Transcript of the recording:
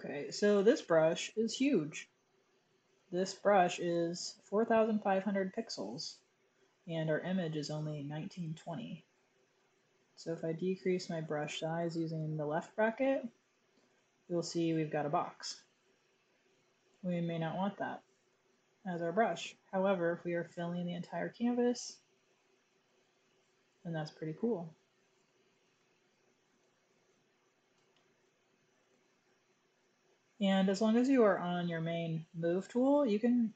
Okay, so this brush is huge. This brush is 4,500 pixels, and our image is only 1920. So if I decrease my brush size using the left bracket, you'll see we've got a box. We may not want that as our brush. However, if we are filling the entire canvas, then that's pretty cool. And as long as you are on your main move tool, you can